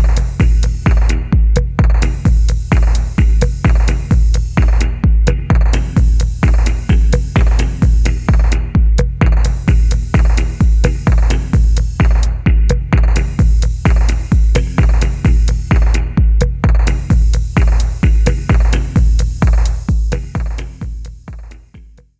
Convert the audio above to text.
(no speech)